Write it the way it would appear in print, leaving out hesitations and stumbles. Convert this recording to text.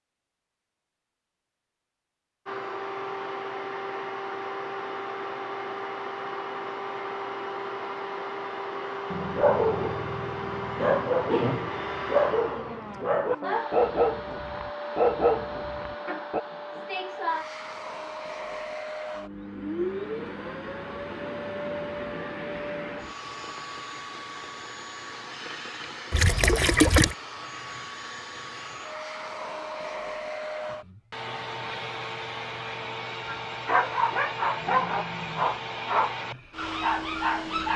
(no speech)